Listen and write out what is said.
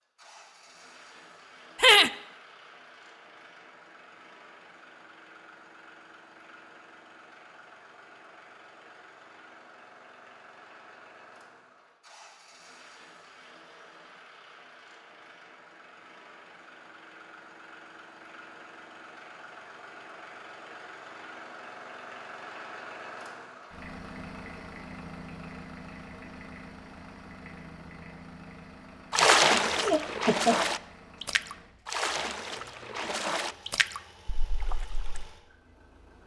(no speech)